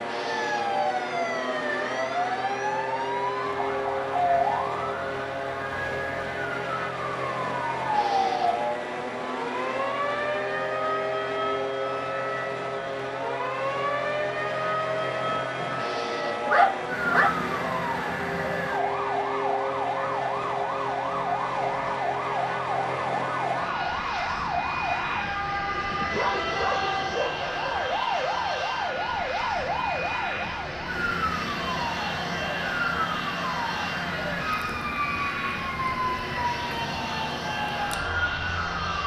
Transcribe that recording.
(no speech)